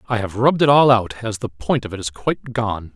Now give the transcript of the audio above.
I have rubbed it all out, as the point of it is quite gone.